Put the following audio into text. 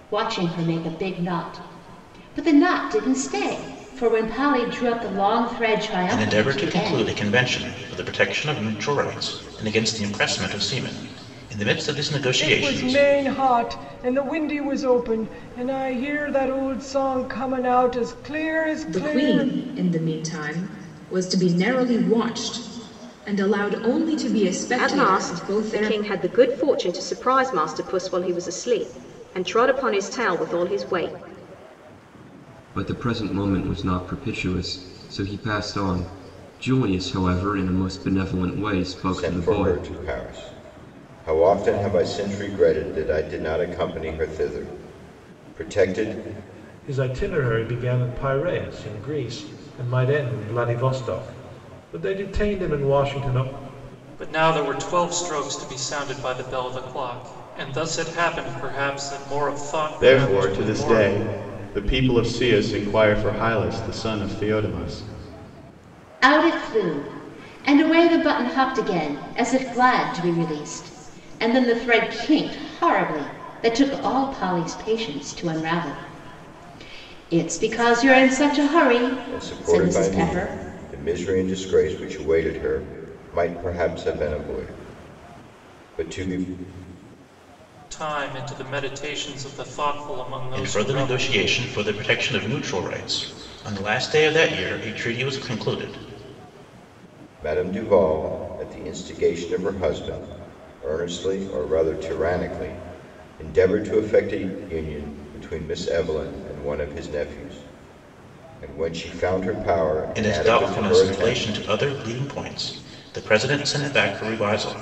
watching her make a big knot. But the knot didn't stay, for when Polly drew up the long thread triumphantly, and endeavored to conclude a convention for the protection of neutral rights and against the impressment of seamen, in the midst of these negotiations... It was main hot, and the windy was open, and I hear that old song coming out as clear as clear. The Queen, in the meantime, was to be narrowly watched, and allowed only to be a spectator. At last, the King had the good fortune to surprise Master Puss while he was asleep, and trod upon his tail with all his weight. But the present moment was not propitious, so he passed on. Julius, however, in a most benevolent way, spoke to the boy. Sent for her to Paris. How often have I since regretted that I did not accompany her thither. Protected... His itinerary began at Piraeus in Greece, and might end in Vladivostok, but they detained him in Washington. But now there were 12 strokes to be sounded by the bell of the clock, and thus it happened, perhaps, that more of thought... Therefore, to this day, the people of Cius inquire for Hylas, the son of Theiodamas. Out it flew, and away the button hopped again, as if glad to be released. And then the thread kinked horribly, that took all Polly's patience to unravel. "It's because you're in such a hurry," said Mrs. Pepper. The misery and disgrace which awaited her might perhaps have been avoided. But to be... time into the meditations of the thoughtful among those... In further negotiation for the protection of neutral rights, on the last day of that year, a treaty was concluded. Madame Duval, at the instigation of her husband, earnestly, or rather tyrannically, endeavored to effect a union between Miss Evelyn and one of his nephews. And when she found her power and its doubtfulness in relation to other leading points, the President sent it back for revisal.